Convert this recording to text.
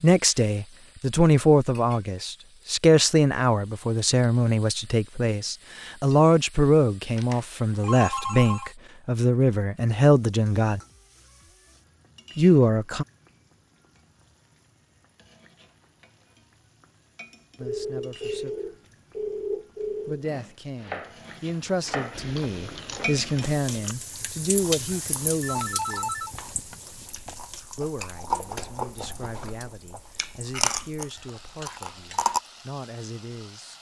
Next day, the 24th of August, scarcely an hour before the ceremony was to take place, a large pirogue came off from the left bank of the river and hailed the Jangad. "You are a never forsook. But death came. He entrusted to me, his companion, to do what he could no longer do." Lower ideas only describe reality as it appears to a partial view, not as it is